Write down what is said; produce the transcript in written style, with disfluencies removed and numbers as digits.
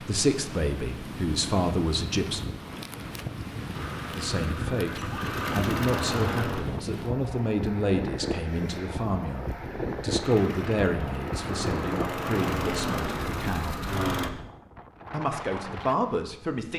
The sixth baby, whose father was Egyptian. The same fate, and it not so happened that one of the maiden ladies came into the farmyard to scold the dairy maids for sending up cream that smelt of the cow. I must go to the barber's for me